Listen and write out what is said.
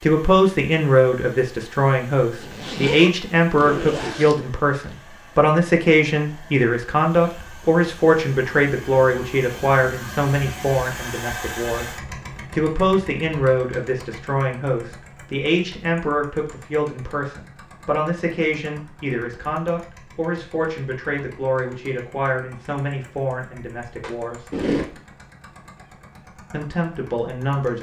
To oppose the inroad of this destroying host, the aged emperor took the field in person, but on this occasion either his conduct or his fortune betrayed the glory which he had acquired in so many foreign and domestic wars. To oppose the inroad of this destroying host, the aged emperor took the field in person, but on this occasion either his conduct or his fortune betrayed the glory which he had acquired in so many foreign and domestic wars. Contemptible in numbers